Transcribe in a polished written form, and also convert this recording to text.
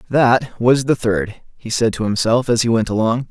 That was the third, he said to himself as he went along.